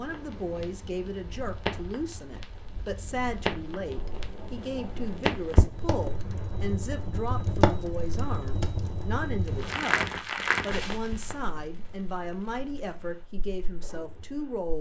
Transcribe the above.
One of the boys gave it a jerk to loosen it, but sad to relate, he gave too vigorous a pull, and Zip dropped from the boy's arm, not into the tub, but at one side, and by a mighty effort he gave himself 2 rolls